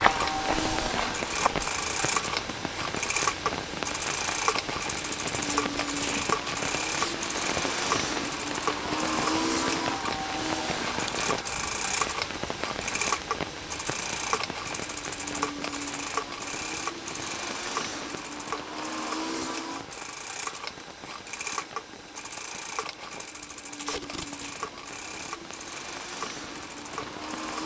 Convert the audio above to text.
(no speech)